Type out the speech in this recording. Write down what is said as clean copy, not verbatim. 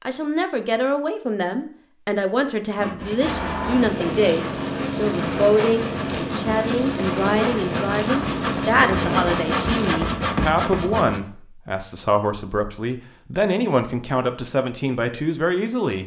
I shall never get her away from them, and I want her to have delicious do-nothing days, filled with boating, and chatting, and riding, and driving. That is the holiday she needs. Half of one? Asked the Sawhorse abruptly. Then anyone can count up to 17 by 2s very easily.